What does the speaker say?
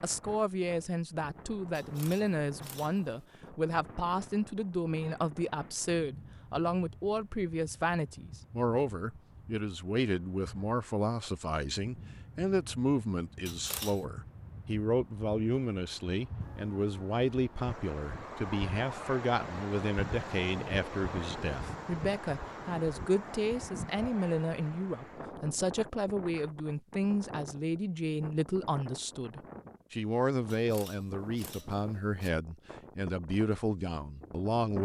A score of years hence that too that milliners wonder will have passed into the domain of the absurd, along with all previous vanities. Moreover, it is weighted with more philosophizing, and its movement is slower. He wrote voluminously and was widely popular, to be half forgotten within a decade after his death. Rebecca had as good taste as any milliner in Europe, and such a clever way of doing things as Lady Jane little understood. She wore the veil and the wreath upon her head, and a beautiful gown, along